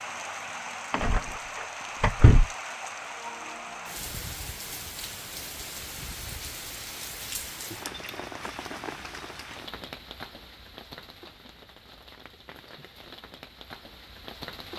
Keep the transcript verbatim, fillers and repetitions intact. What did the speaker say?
(no speech)